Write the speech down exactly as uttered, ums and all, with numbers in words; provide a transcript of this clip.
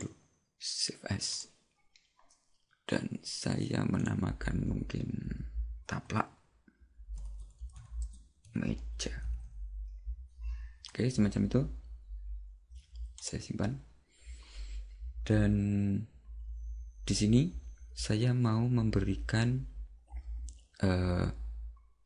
Save as. Dan saya menamakan mungkin taplak meja. Oke, semacam itu. Saya simpan. Dan di sini saya mau memberikan uh,